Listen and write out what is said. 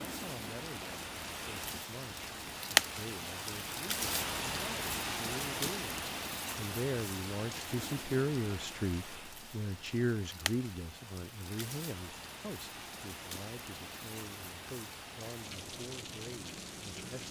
And there we marched to Superior Street, where cheers greeted us on every hand. Host, we arrived to the train in a coach drawn by 4 grades.